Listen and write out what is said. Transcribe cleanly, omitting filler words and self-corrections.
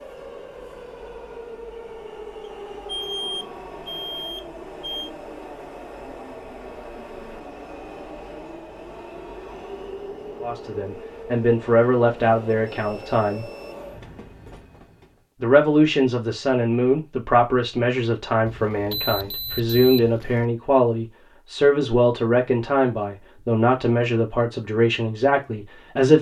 Lost to them and been forever left out of their account of time. The revolutions of the sun and moon, the properest measures of time for mankind, presumed in apparent equality, serve as well to reckon time by, though not to measure the parts of duration exactly, as if